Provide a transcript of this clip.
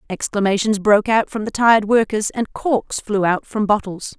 Exclamations broke out from the tired workers and corks flew out from bottles.